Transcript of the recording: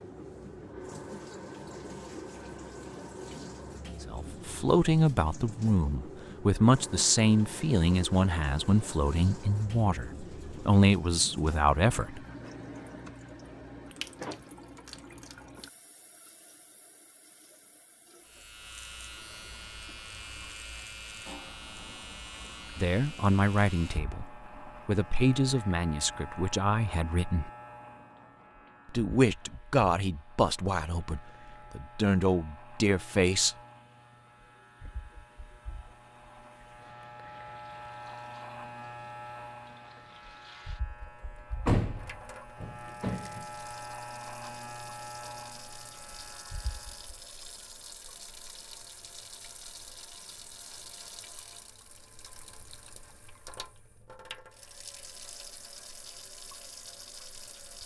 Floating about the room with much the same feeling as one has when floating in water, only it was without effort. There, on my writing table, were the pages of manuscript which I had written. Do wish to God he'd bust wide open, the derned old dear face.